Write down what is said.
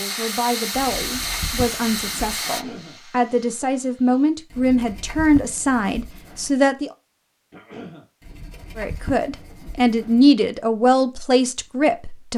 were by the belly was unsuccessful. At the decisive moment, Grim had turned aside so that where it could, and it needed a well-placed grip